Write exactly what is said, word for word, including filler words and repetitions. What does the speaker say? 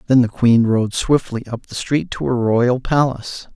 Then the queen rode swiftly up the street to her royal palace.